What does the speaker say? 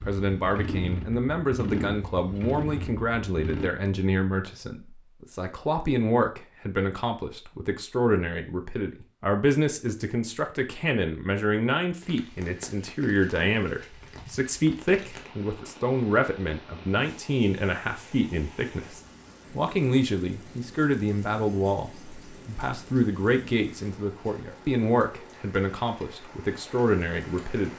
President Barbicane and the members of the gun club warmly congratulated their engineer Murchison. The cyclopean work had been accomplished with extraordinary rapidity. "Our business is to construct a cannon measuring 9 feet in its interior diameter, 6 feet thick, and with a stone revetment of 19.5 feet in thickness." Walking leisurely, he skirted the embattled walls, and passed through the great gates into the courtyard. The work had been accomplished with extraordinary rapidity.